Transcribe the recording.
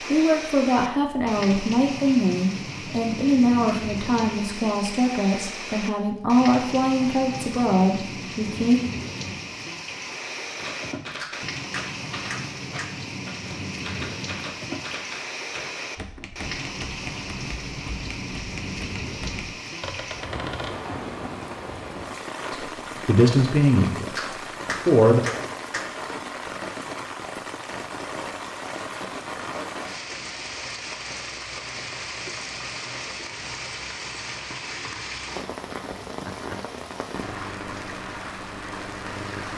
We worked for about half an hour with Mike and me, and in an hour from the time the squall struck us, from having all our flying kites abroad, we came. The distance being equal. Ford.